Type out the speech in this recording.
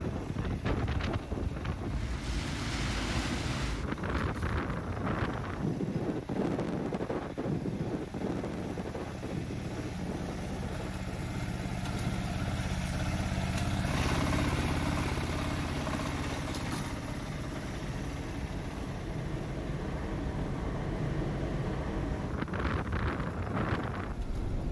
(no speech)